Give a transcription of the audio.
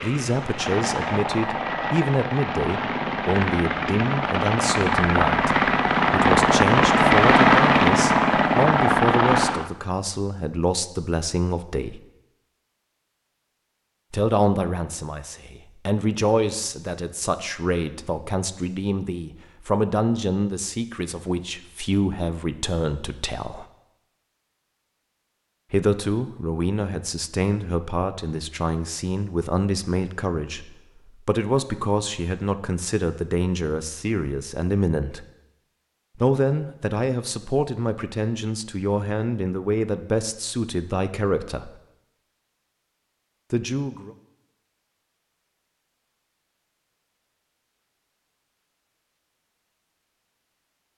These apertures admitted, even at midday, only a dim and uncertain light. It was changed for utter darkness long before the rest of the castle had lost the blessing of day. Tell down thy ransom, I say, and rejoice that at such rate thou canst redeem thee from a dungeon the secrets of which few have returned to tell. Hitherto Rowena had sustained her part in this trying scene with undismayed courage, but it was because she had not considered the danger as serious and imminent. Know then that I have supported my pretensions to your hand in the way that best suited thy character. The Jew